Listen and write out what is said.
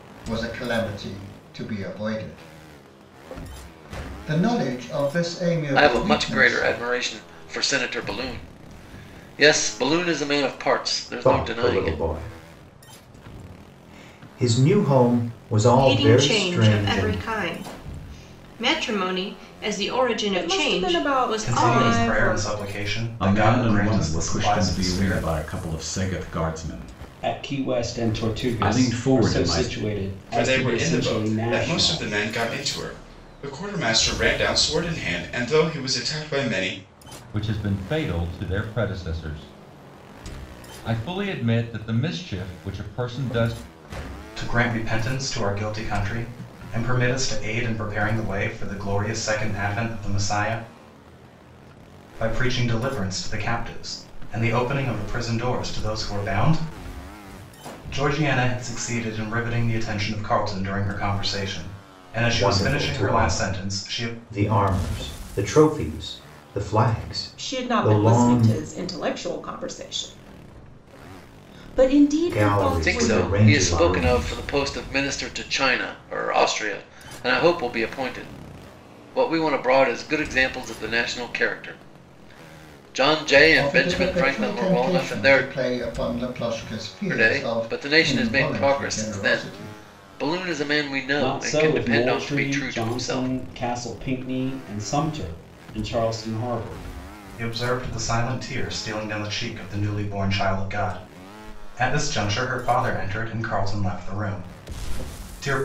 was a calamity to be avoided. The knowledge of this amiable I have a much greater admiration for Senator Balloon. Yes, Balloon is a man of parts. There's no denying it. Boy. His new home was all very strange of every kind. Matrimony, as the origin of change, was always prayer and supplication. A man and woman were pushed into the arena by a couple of Sagoth guardsmen. At Key West and Tortugas, I leaned forward so situated as they were in the boat that most of the men got into her. The quartermaster ran down sword in hand, and though he was attacked by many, which has been fatal to their predecessors, I fully admit that the mischief which a person does to grant repentance to our guilty country, and permit us to aid in preparing the way for the glorious second advent of the Messiah, by preaching deliverance to the captives, and the opening of the prison doors to those who are bound. Georgiana had succeeded in riveting the attention of Carlton during her conversation, and as she was finishing her last sentence, the armors, the trophies, the flags. She had not been listening to his intellectual conversation. But indeed, I think so. He is spoken of for the post of Minister to China, or Austria, and I hope will be appointed. What we want abroad is good examples of the national character. John Jay and Benjamin Franklin were well enough in their day, but the nation has made progress since then. Balloon is a man we know and can depend on to be true to himself. Castle Pinckney, and Sumter in Charleston Harbor. He observed the silent tears stealing down the cheek of the newly born child of God. At this juncture, her father entered and Carlton left the room.